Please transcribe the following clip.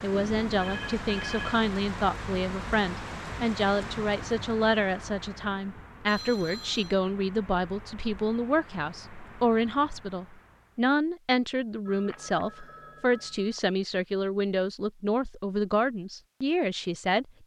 It was angelic to think so kindly and thoughtfully of a friend, angelic to write such a letter at such a time. Afterwards, she'd go and read the Bible to people in the workhouse or in hospital. None entered the room itself, for its 2 semicircular windows looked north over the gardens. "Years," she said,